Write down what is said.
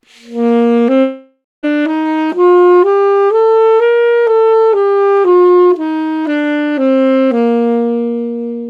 (no speech)